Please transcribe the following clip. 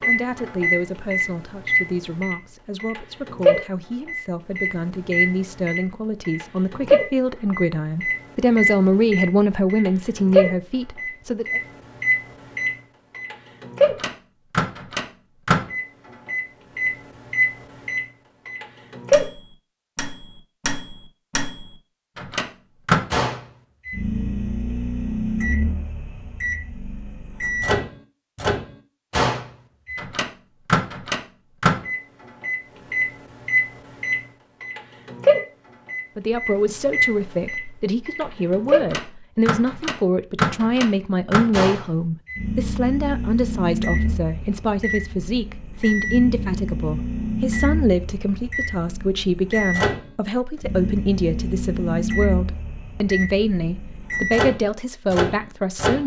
Undoubtedly there was a personal touch to these remarks, as Roberts recalled how he himself had begun to gain these sterling qualities on the cricket field and gridiron. The Demoiselle Marie had one of her women sitting near her feet, so that but the uproar was so terrific that he could not hear a word, and there was nothing for it but to try and make my own way home. This slender, undersized officer, in spite of his physique, seemed indefatigable. His son lived to complete the task which he began, of helping to open India to the civilized world. Ending vainly, the beggar dealt his foe a back thrust so